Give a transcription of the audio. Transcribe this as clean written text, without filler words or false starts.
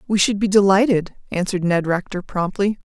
"We should be delighted," answered Ned Rector promptly.